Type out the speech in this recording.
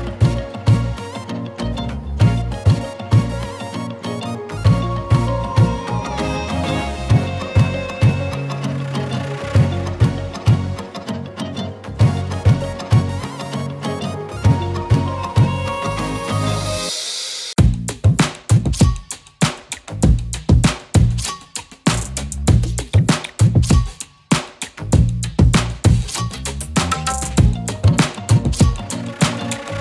(no speech)